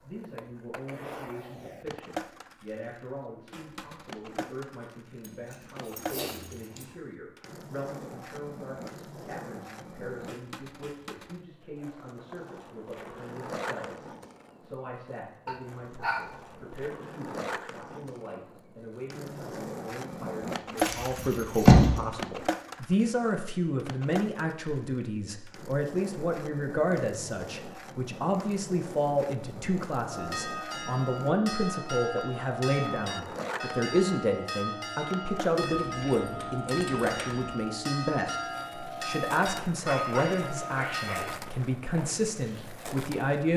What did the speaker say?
These items were only creations of fiction, yet after all, it seemed possible that the Earth might contain vast hollow spaces in its interior, realms of eternal darkness, caverns in comparison with which the hugest caves on the surface were but plains of cells. So I sat, holding my pistol, prepared to shoot, watching the light, and awaiting the time when the wind fired to make all further hope impossible. These are a few of the many actual duties, or at least what we regard as such, which obviously fall into two classes. On the one principle that we have laid down, if there isn't anything, I can pitch out a bit of wood in any direction which may seem best. Should ask himself whether his action can be consistent with the idea